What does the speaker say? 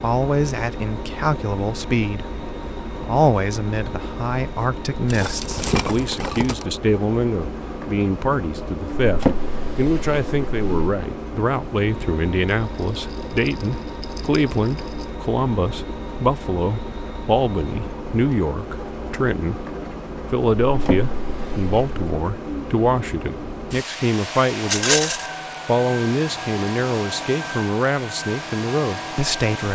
always at incalculable speed, always amid the high Arctic mists. The police accused the stablemen of being parties to the theft, in which I think they were right. The route lay through Indianapolis, Dayton, Cleveland, Columbus, Buffalo, Albany, New York, Trenton, Philadelphia, and Baltimore to Washington. Next came a fight with a wolf. Following this came a narrow escape from a rattlesnake in the road. This stage route